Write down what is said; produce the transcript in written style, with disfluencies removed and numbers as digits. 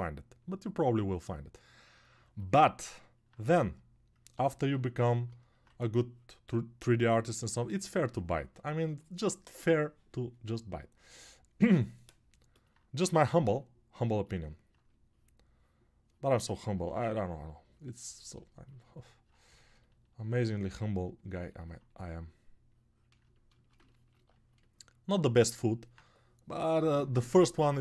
find it, but you probably will find it. But then, after you become a good 3D artist and so on, it's fair to buy it. I mean, just fair to just buy it. Just my humble opinion. But I'm so humble. I don't know. It's so amazingly humble guy. I am. Not the best food, but the first one